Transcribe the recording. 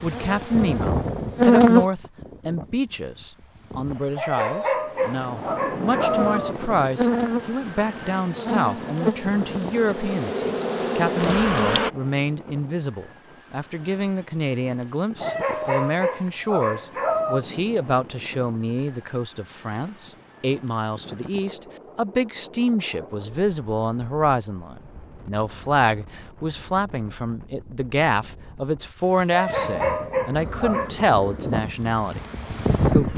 With Captain Nemo, head up north and beaches on the British Isles? No. Much to my surprise, he went back down south and returned to European seas. Captain Nemo remained invisible. After giving the Canadian a glimpse of American shores, was he about to show me the coast of France? 8 miles to the east, a big steamship was visible on the horizon line. No flag was flapping from the gaff of its fore and aft sail, and I couldn't tell its nationality. Poop.